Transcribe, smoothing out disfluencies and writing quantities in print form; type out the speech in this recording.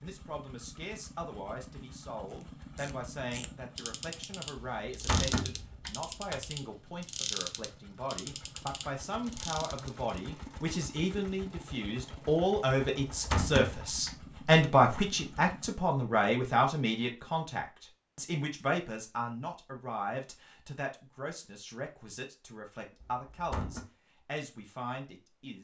And this problem is scarce otherwise to be solved than by saying that the reflection of a ray is affected not by a single point of the reflecting body, but by some power of the body which is evenly diffused all over its surface, and by which it acts upon the ray without immediate contact, in which vapours are not arrived to that grossness requisite to reflect other colours, as we find it is